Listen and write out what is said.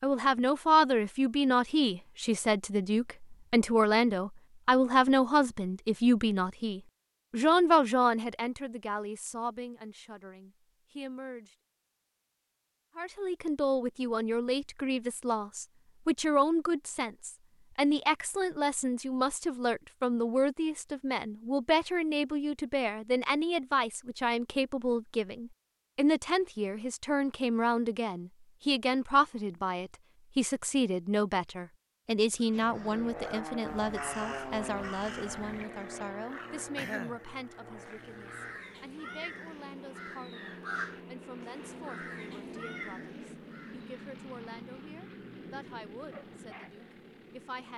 I will have no father if you be not he, she said to the Duke, and to Orlando, I will have no husband if you be not he. Jean Valjean had entered the galleys sobbing and shuddering. He emerged. Heartily condole with you on your late grievous loss, with your own good sense, and the excellent lessons you must have learnt from the worthiest of men will better enable you to bear than any advice which I am capable of giving. In the 10th year his turn came round again. He again profited by it. He succeeded no better. And is he not one with the infinite love itself, as our love is one with our sorrow? This made him repent of his wickedness, and he begged Orlando's pardon, and from thenceforth they were dear brothers. You give her to Orlando here? That I would, said the Duke, if I had